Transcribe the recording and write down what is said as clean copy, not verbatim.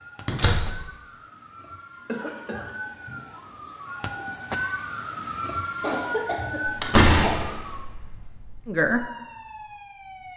Finger